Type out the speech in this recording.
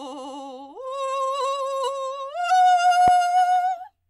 (no speech)